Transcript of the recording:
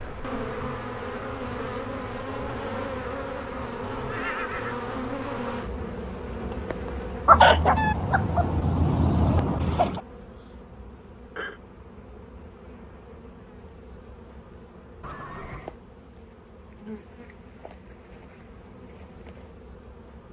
(no speech)